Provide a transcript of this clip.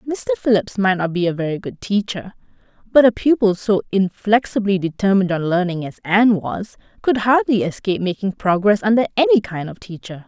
Mr. Phillips might not be a very good teacher, but a pupil so inflexibly determined on learning as Anne was could hardly escape making progress under any kind of teacher.